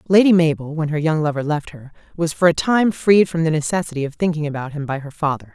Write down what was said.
Lady Mabel, when her young lover left her, was for a time freed from the necessity of thinking about him by her father.